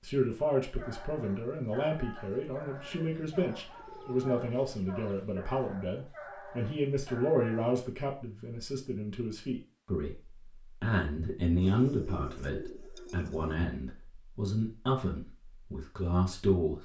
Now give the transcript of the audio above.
Sieur Defarge put this provender and the lamp he carried on the shoemaker's bench. There was nothing else in the garret but a pallet bed, and he and Mr. Lorry roused the captive and assisted him to his feet. And in the under part of it, at one end, was an oven with glass doors.